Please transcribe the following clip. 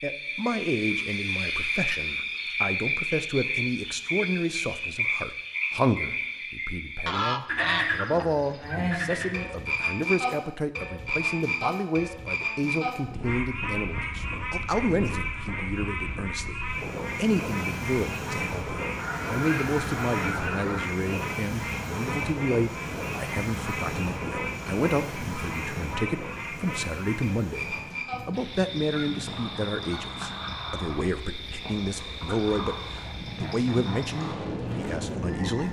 At my age and in my profession, I don't profess to have any extraordinary softness of heart. Hunger, repeated Paganel, and above all, the necessity of the carnivorous appetite of replacing the bodily waste by the azote contained in animal tissue. I'll do anything, he reiterated earnestly. Anything in the world, I made the most of my youth when I was your age, and, wonderful to relate, I haven't forgotten it yet. I went up with a return ticket from Saturday to Monday, about that matter in dispute that our agents. Other way of predicting this, Milroy, but the way you have mentioned, he asked uneasily.